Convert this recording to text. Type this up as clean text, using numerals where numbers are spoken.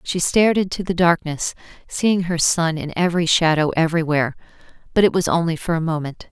She stared into the darkness, seeing her son in every shadow everywhere, but it was only for a moment.